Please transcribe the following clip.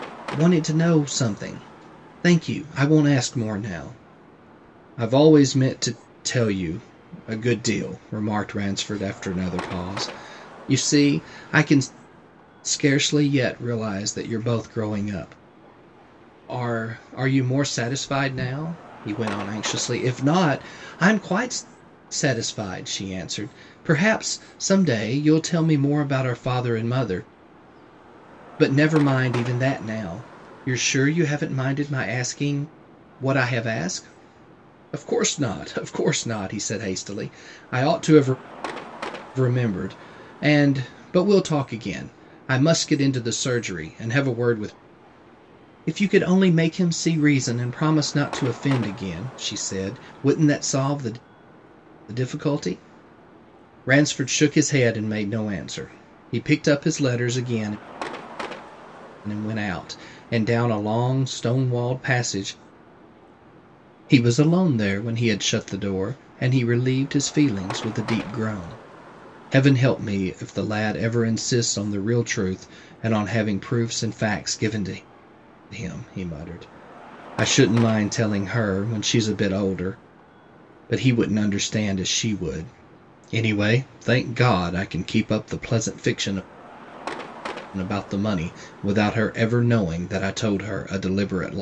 wanting to know something. Thank you. I won't ask more now." "I've always meant to tell you a good deal," remarked Ransford after another pause. "You see, I can scarcely yet realize that you're both growing up." Are you more satisfied now?" he went on anxiously. "If not—" "I'm quite satisfied," she answered. "Perhaps, some day, you'll tell me more about our father and mother. But never mind even that now. You're sure you haven't minded my asking what I have asked?" "Of course not, of course not," he said hastily. "I ought to have remembered. But we'll talk again. I must get into the surgery and have a word with—" "If you could only make him see reason and promise not to offend again," she said, "wouldn't that solve the difficulty?" Ransford shook his head and made no answer. He picked up his letters again and went out, and down a long, stone-walled passage. He was alone there when he had shut the door, and he relieved his feelings with a deep groan. Heaven help me if the lad ever insists on the real truth and on having proofs and facts given to him, he muttered. I shouldn't mind telling her when she's a bit older, but he wouldn't understand as she would. Anyway, thank God I can keep up the pleasant fiction about the money without her ever knowing that I told her a deliberate lie.